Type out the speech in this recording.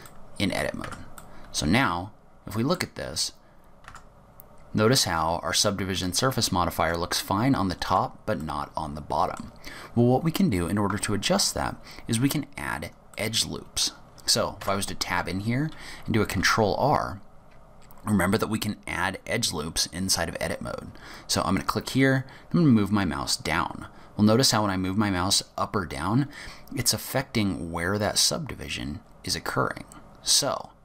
in edit mode. So now, if we look at this, notice how our subdivision surface modifier looks fine on the top but not on the bottom. Well, what we can do in order to adjust that is we can add edge loops. So if I was to tab in here and do a Control R, remember that we can add edge loops inside of edit mode. So I'm going to click here, I'm going to move my mouse down. Well, notice how when I move my mouse up or down, it's affecting where that subdivision is occurring. So